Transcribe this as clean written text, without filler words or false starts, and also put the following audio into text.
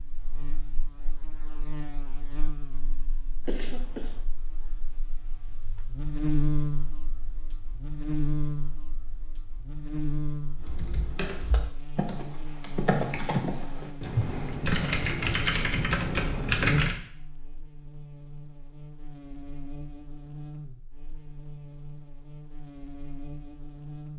(no speech)